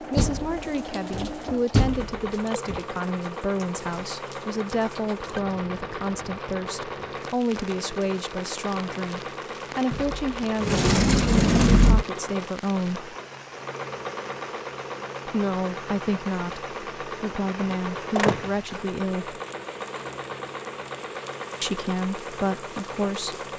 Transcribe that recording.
Mrs. Marjorie Kebby, who attended to the domestic economy of Berwin's house, was a deaf old crone with a constant thirst, only to be assuaged by strong drink, and a filching hand which was consuming every pocket save her own. "No, I think not," replied the man, who looked wretchedly ill. "She can, but, of course